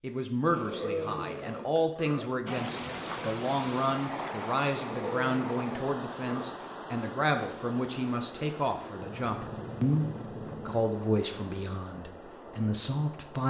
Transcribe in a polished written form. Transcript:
It was murderously high, and all things were against him. The long run, the rise of the ground going toward the fence, and the gravel from which he must take off for the jump. "Called a voice from beyond, and the soft